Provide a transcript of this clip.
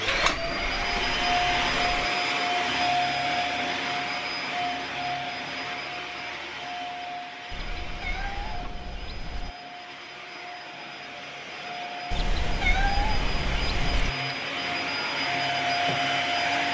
(no speech)